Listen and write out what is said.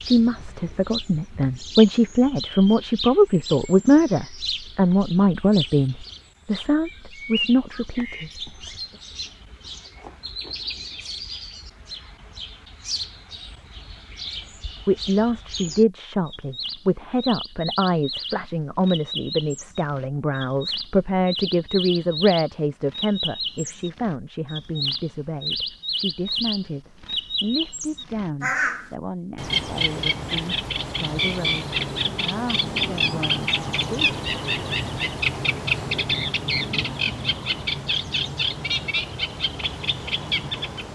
She must have forgotten it then, when she fled from what she probably thought was murder, and what might well have been. The sound was not repeated. Which last she did sharply, with head up and eyes flashing ominously beneath scowling brows, prepared to give Therese a rare taste of temper if she found she had been disobeyed. She dismounted, lifted down, so unnecessary with cried a rose. Ah, there was.